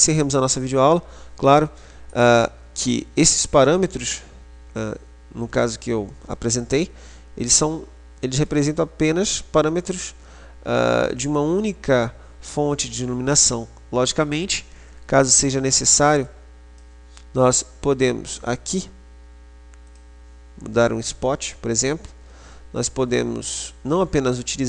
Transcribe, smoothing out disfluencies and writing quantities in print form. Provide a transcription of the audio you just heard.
encerremos a nossa videoaula. Claro que esses parâmetros, no caso que eu apresentei, eles representam apenas parâmetros de uma única fonte de iluminação. Logicamente, caso seja necessário, nós podemos aqui mudar um spot, por exemplo. Nós podemos não apenas utilizar